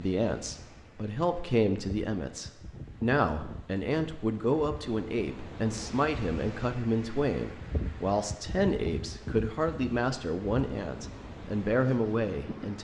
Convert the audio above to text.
the ants, but help came to the emmets. Now, an ant would go up to an ape and smite him and cut him in twain, whilst 10 apes could hardly master one ant and bear him away and